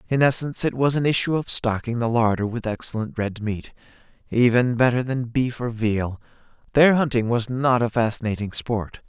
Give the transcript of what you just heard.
In essence, it was an issue of stocking the larder with excellent red meat, even better than beef or veal. Their hunting was not a fascinating sport.